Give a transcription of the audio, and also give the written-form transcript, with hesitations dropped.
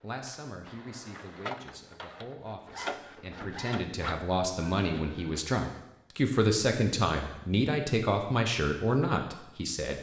Last summer he received the wages of the whole office and pretended to have lost the money when he was drunk. "I ask you for the second time, need I take off my shirt or not?" he said.